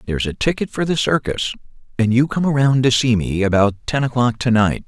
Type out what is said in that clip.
There's a ticket for the circus, and you come around to see me about 10 o'clock tonight.